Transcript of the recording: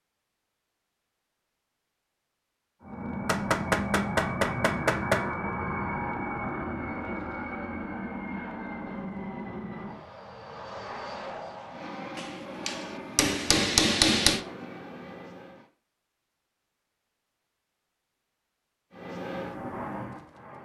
(no speech)